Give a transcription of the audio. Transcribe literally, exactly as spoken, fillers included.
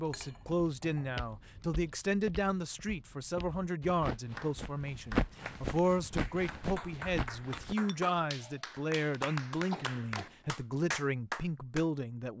Both had closed in now, till they extended down the street for several hundred yards in close formation, a forest of great pulpy heads with huge eyes that glared unblinkingly at the glittering pink building that